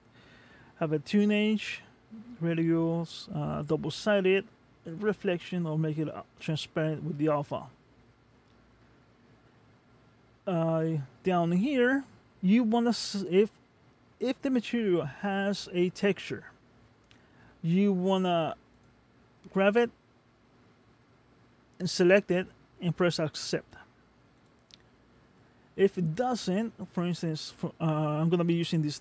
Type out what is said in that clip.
have a tunage, radials, double-sided, reflection, or make it transparent with the alpha. Down here, you want to, if the material has a texture, you want to grab it and select it and press accept. If it doesn't, for instance, I'm going to be using this